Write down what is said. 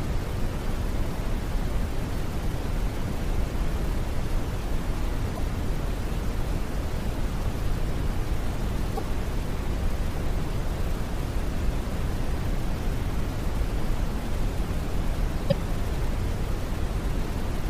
(no speech)